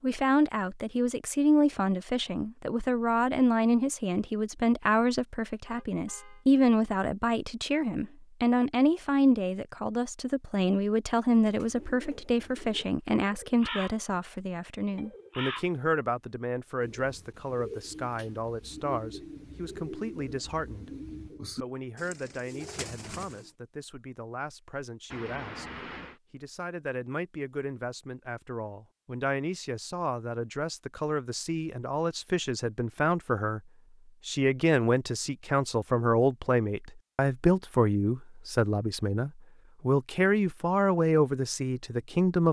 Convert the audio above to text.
We found out that he was exceedingly fond of fishing, that with a rod and line in his hand he would spend hours of perfect happiness, even without a bite to cheer him. And on any fine day that called us to the plain, we would tell him that it was a perfect day for fishing and ask him to let us off for the afternoon. When the king heard about the demand for a dress the color of the sky and all its stars, he was completely disheartened. But when he heard that Dionysia had promised that this would be the last present she would ask, he decided that it might be a good investment after all. When Dionysia saw that a dress the color of the sea and all its fishes had been found for her, she again went to seek counsel from her old playmate. "I have built for you," said Labismena, "will carry you far away over the sea to the kingdom of